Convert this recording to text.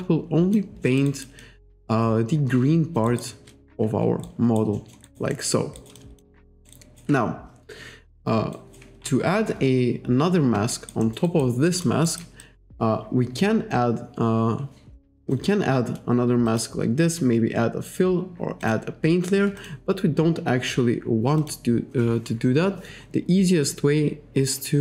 will only paint the green part of our model, like so. Now, to add another mask on top of this mask, we can add another mask like this, maybe add a fill or add a paint layer, but we don't actually want to do that. The easiest way is to